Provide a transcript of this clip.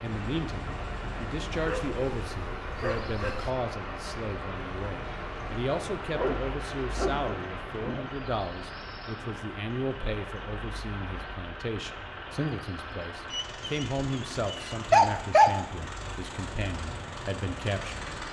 In the meantime, he discharged the overseer who had been the cause of the slave running away, and he also kept the overseer's salary of $400, which was the annual pay for overseeing his plantation. Singleton's place came home himself sometime after Champion, his companion, had been captured.